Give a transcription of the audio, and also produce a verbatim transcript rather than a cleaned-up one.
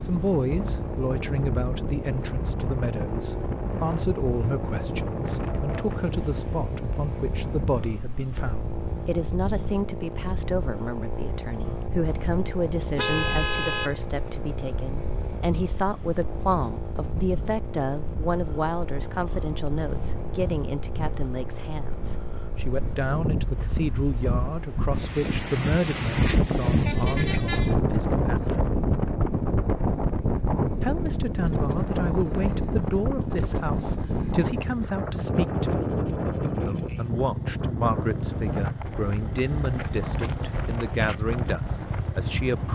Some boys, loitering about at the entrance to the meadows, answered all her questions, and took her to the spot upon which the body had been found. "It is not a thing to be passed over," murmured the attorney, who had come to a decision as to the first step to be taken, and he thought with a qualm of the effect of one of Wilder's confidential notes getting into Captain Lake's hands. She went down into the cathedral yard, across which the murdered man had gone arm in arm with his companion. "Tell Mister Dunbar that I will wait at the door of this house till he comes out to speak to me," and watched Margaret's figure growing dim and distant in the gathering dusk as she approached